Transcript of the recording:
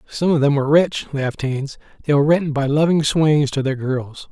Some of them were rich, laughed Haynes. They were written by loving swains to their girls.